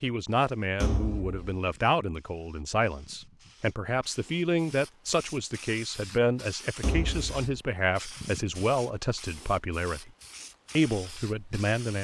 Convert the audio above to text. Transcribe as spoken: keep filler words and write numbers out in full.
He was not a man who would have been left out in the cold in silence, and perhaps the feeling that such was the case had been as efficacious on his behalf as his well-attested popularity. Abel, who had demanded an